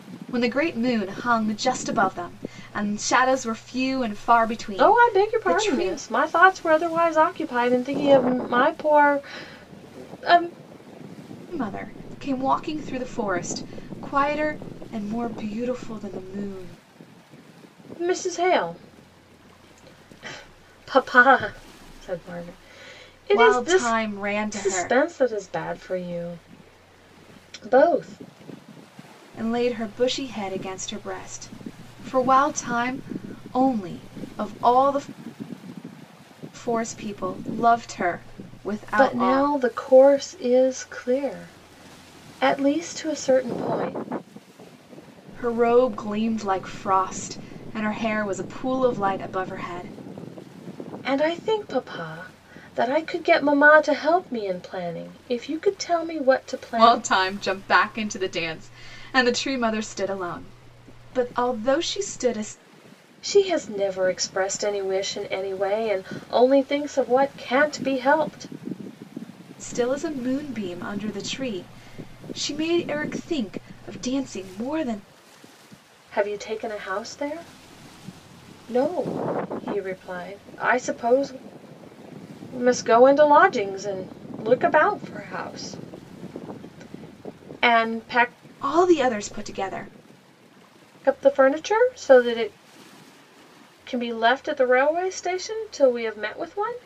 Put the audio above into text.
when the great moon hung just above them, and shadows were few and far between. Oh, I beg your pardon, miss. My thoughts were otherwise occupied in thinking of my poor, mother came walking through the forest, quieter and more beautiful than the moon. Mrs. Hale. Papa, said Margaret. Wild time ran to her. Suspense that is bad for you. Both. And laid her bushy head against her breast. For Wild Thyme only of all the forest people loved her without But now the course is clear, at least to a certain point. Her robe gleamed like frost, and her hair was a pool of light above her head. And I think, Papa, that I could get Mamma to help me in planning, if you could tell me what to plan. Wild Thyme jumped back into the dance, and the Tree Mother stood alone. But although she stood as she has never expressed any wish in any way, and only thinks of what can't be helped. Still as a moonbeam under the tree, she made Eric think of dancing more than... Have you taken a house there? No, he replied. I suppose we must go into lodgings and look about for a house. And pack all the others put together. Up the furniture so that it can be left at the railway station till we have met with one?